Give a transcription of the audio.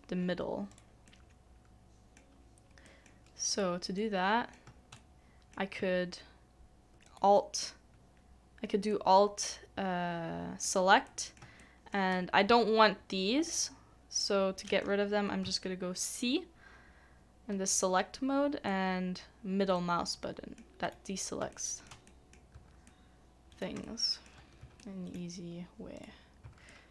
the middle. So to do that, I could do Alt select, and I don't want these, so to get rid of them I'm just gonna go C in the select mode and middle mouse button. That deselects things in an easy way.